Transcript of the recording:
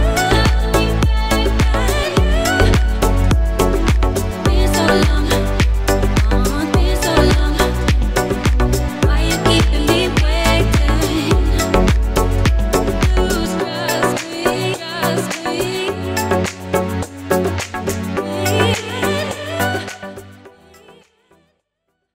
(no speech)